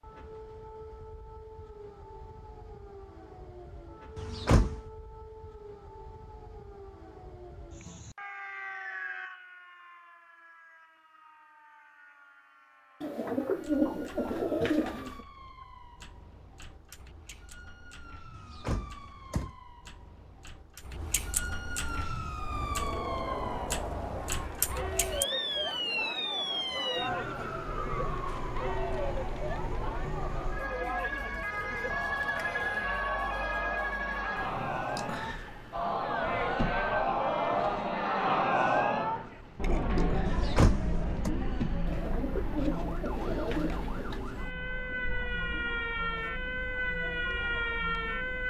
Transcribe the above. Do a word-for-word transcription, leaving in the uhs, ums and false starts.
(no speech)